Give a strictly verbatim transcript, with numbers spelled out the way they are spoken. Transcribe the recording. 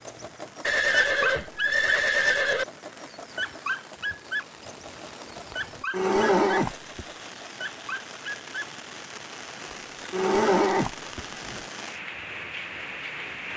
(no speech)